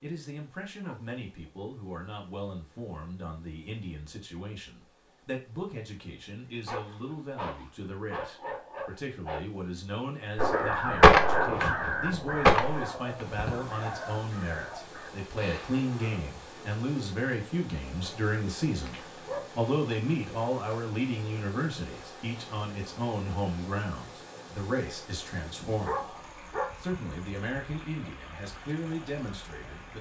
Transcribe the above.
It is the impression of many people who are not well informed on the Indian situation that book education is of little value to the race, particularly what is known as the higher education. These boys always fight the battle on its own merits. They play a clean game and lose very few games during the season, although they meet all our leading universities, each on its own home grounds. The race is transformed. Certainly, the American Indian has clearly demonstrated the